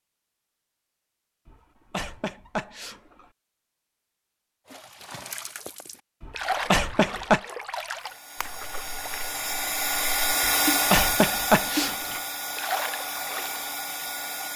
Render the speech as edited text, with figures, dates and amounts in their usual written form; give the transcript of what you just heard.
(no speech)